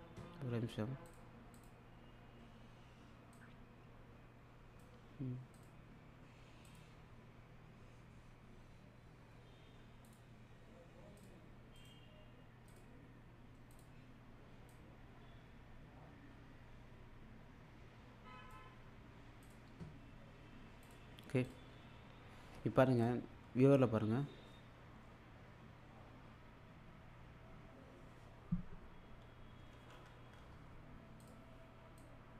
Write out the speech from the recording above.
2 నిమిషం. ஓகே, இப்போ பாருங்கள், வியூவரில் பாருங்கள்.